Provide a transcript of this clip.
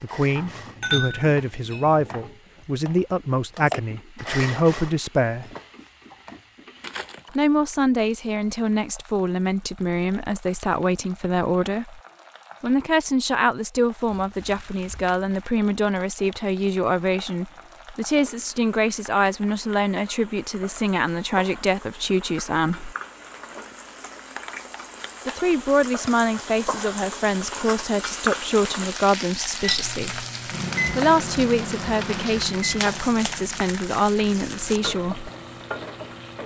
The Queen, who had heard of his arrival, was in the utmost agony between hope and despair. "No more Sundays here until next fall," lamented Miriam as they sat waiting for their order. When the curtain shut out the still form of the Japanese girl and the prima donna received her usual ovation, the tears that stood in Grace's eyes were not alone a tribute to the singer and the tragic death of Choo-Choo-san. The three broadly smiling faces of her friends caused her to stop short and regard them suspiciously. The last 2 weeks of her vacation she had promised to spend with Arlene at the seashore.